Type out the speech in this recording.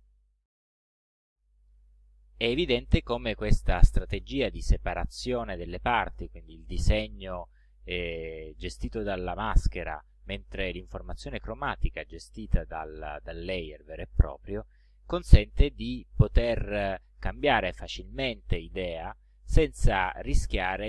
È evidente come questa strategia di separazione delle parti, quindi il disegno gestito dalla maschera, mentre l'informazione cromatica gestita dal layer vero e proprio, consente di poter cambiare facilmente idea senza rischiare